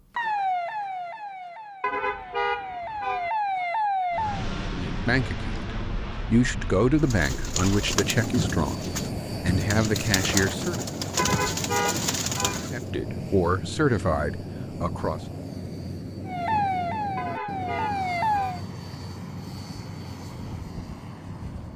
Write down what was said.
Bank account. You should go to the bank on which the check is drawn and have the cashier accepted or certified across.